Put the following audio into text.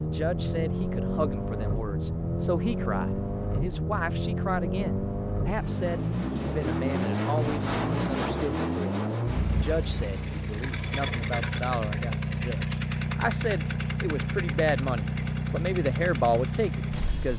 The judge said he could hug him for them words, so he cried, and his wife, she cried again. Pap said he'd been a man that had always been misunderstood before. The judge said he believed nothing about the dollar I got from the judge. I said it was pretty bad money, but maybe the hairball would take it, because